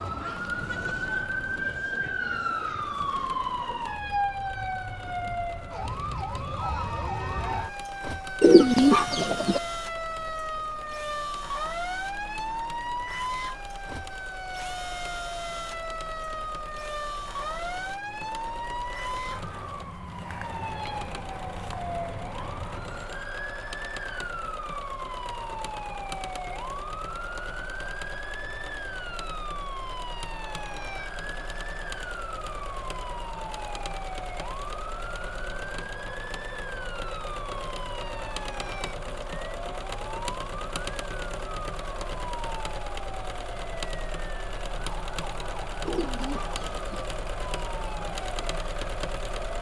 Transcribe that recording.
(no speech)